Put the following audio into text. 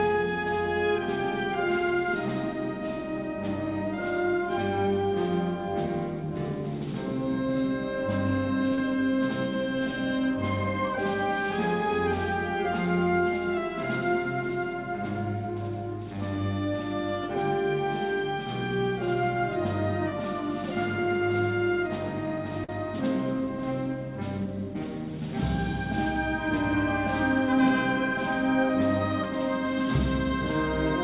(no speech)